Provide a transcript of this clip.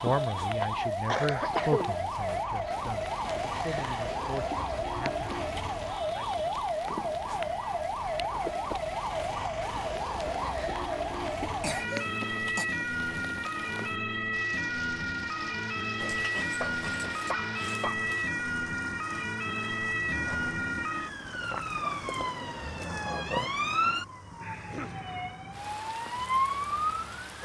Normally, I should never have spoken as I have just done. So many misfortunes have happened to me.